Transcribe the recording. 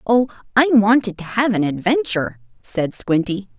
"Oh, I wanted to have an adventure," said Squinty.